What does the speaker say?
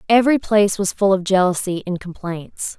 Every place was full of jealousy and complaints.